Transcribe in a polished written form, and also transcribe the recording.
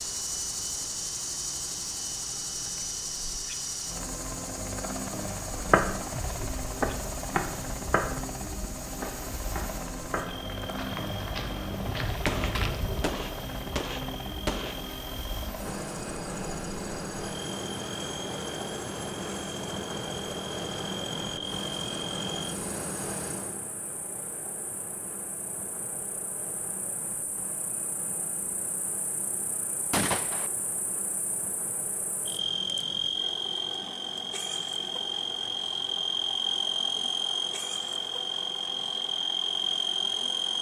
(no speech)